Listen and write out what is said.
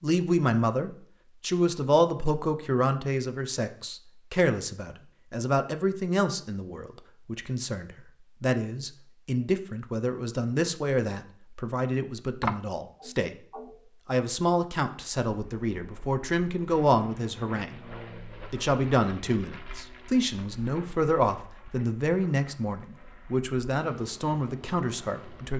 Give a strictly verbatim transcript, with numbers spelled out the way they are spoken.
Leave we my mother, truest of all the poco curantes of her sex, careless about it, as about everything else in the world which concerned her; that is, indifferent whether it was done this way or that, provided it was but done at all. Stay. I have a small account to settle with the reader before Trim can go on with his harangue. It shall be done in two minutes. Completion was no further off than the very next morning, which was that of the storm of the counterscarp betwixt